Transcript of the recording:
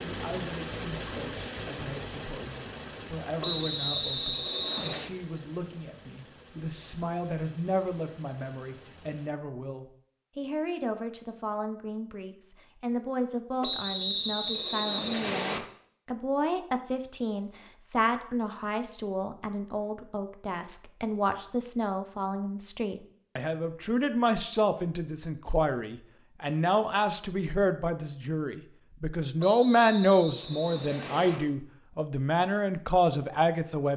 I was in the coach, like the high school coach, whenever we're not open. And she was looking at me with a smile that has never left my memory and never will. He hurried over to the fallen green Greeks, and the boys of both armies melted silently away. A boy of 15 sat on a high stool at an old oak desk, and watched the snow falling in the street. I have obtruded myself into this inquiry, and now ask to be heard by this jury, because no man knows more than I do of the manner and cause of Agatha Webb.